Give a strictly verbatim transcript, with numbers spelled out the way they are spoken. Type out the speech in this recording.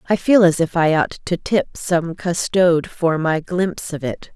I feel as if I ought to tip some custode for my glimpse of it.